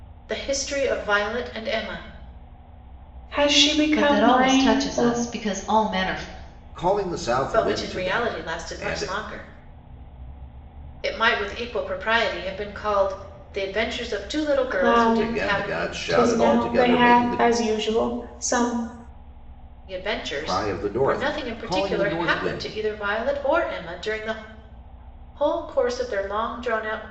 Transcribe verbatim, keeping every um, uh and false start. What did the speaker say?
The history of Violet and Emma. Has she become But that always touches or... us, because all men are... Calling the South... But which in reality lasted much longer. It might with equal propriety have been called The Adventures of Two Little Girls Clown. Who Didn't Again, Have... The gods shouted all together. They have, the... as usual, some... The adventures, Cry of the North, where nothing in particular happened wind. to either Violet or Emma during the whole course of their long drawn-out